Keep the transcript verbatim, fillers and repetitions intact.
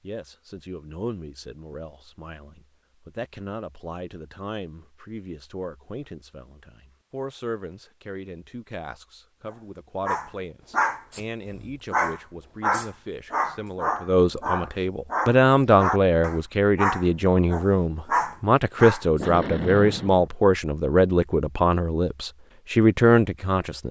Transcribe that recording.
"Yes, since you have known me," said Morrel, smiling. "But that cannot apply to the time previous to our acquaintance, Valentine." Four servants carried in two casks covered with aquatic plants, and in each of which was breathing a fish similar to those on the table. Madame Danglars was carried into the adjoining room. Monte Cristo dropped a very small portion of the red liquid upon her lips. She returned to consciousness.